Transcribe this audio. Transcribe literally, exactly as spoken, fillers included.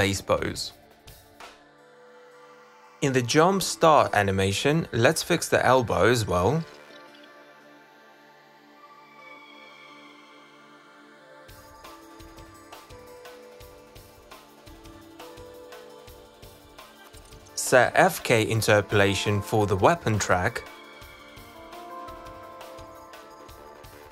ace pose. In the jump start animation, let's fix the elbow as well. Set F K interpolation for the weapon track.